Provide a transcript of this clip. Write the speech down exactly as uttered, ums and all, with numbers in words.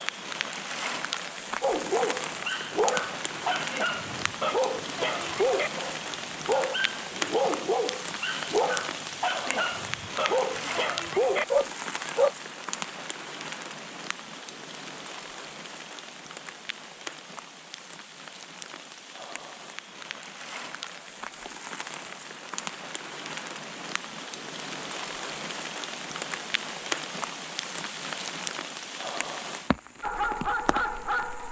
(no speech)